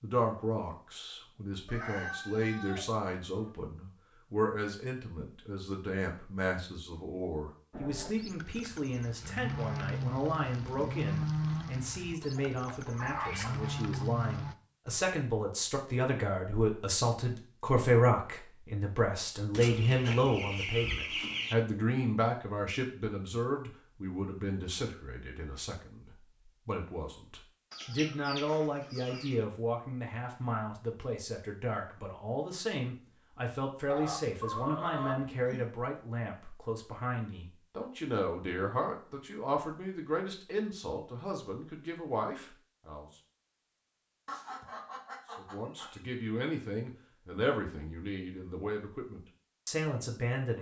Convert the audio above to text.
The dark rocks, when his pickaxe laid their sides open, were as intimate as the damp masses of ore. He was sleeping peacefully in his tent one night when a lion broke in and seized and made off with the mattress on which he was lying. A second bullet struck the other guard who had assaulted Courfeyrac in the breast and laid him low on the pavement. Had the green back of our ship been observed, we would have been disintegrated in a second. But it wasn't. He did not at all like the idea of walking the half-mile to the place after dark, but all the same, I felt fairly safe as one of my men carried a bright lamp close behind me. Don't you know, dear heart, that you offered me the greatest insult a husband could give a wife? How's at once to give you anything and everything you need in the way of equipment. Assailants abandoned